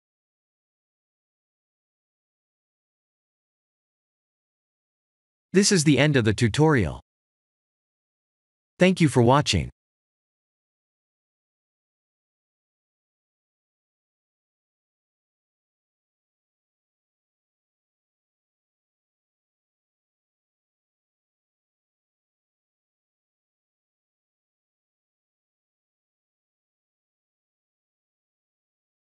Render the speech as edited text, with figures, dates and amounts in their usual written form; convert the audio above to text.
This is the end of the tutorial. Thank you for watching.